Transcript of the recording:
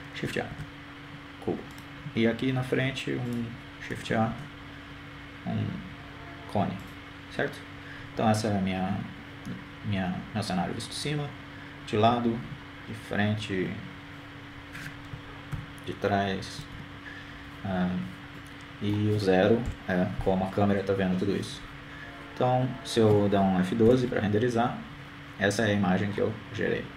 Shift A, cubo. E aqui na frente um Shift A, um cone, certo? Então essa é meu cenário visto de cima, de lado, de frente, de trás. E o 0 é como a câmera está vendo tudo isso. Então, se eu der um F12 para renderizar, essa é a imagem que eu gerei.